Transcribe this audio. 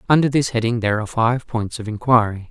Under this heading, there are 5 points of inquiry.